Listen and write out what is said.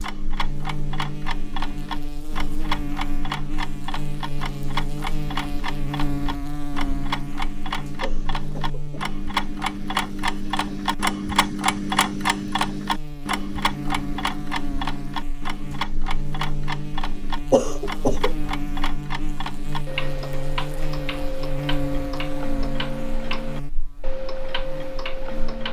(no speech)